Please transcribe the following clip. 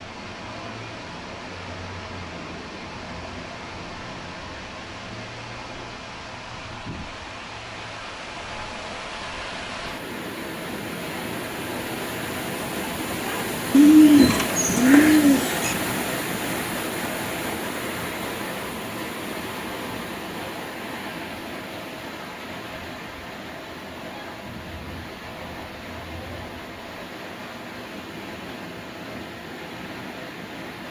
(no speech)